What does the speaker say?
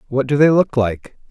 What do they look like?